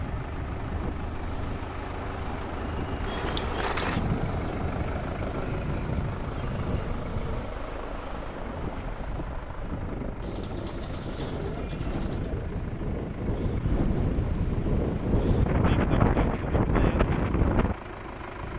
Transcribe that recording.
(no speech)